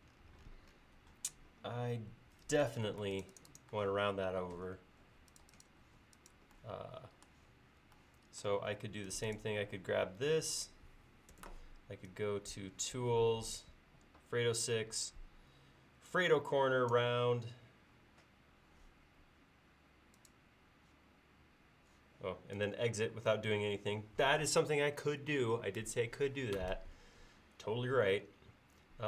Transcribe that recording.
I definitely want to round that over. So I could do the same thing. I could grab this. I could go to Tools, Fredo 6, Fredo Corner Round. Oh, and then exit without doing anything. That is something I could do. I did say I could do that. Totally right.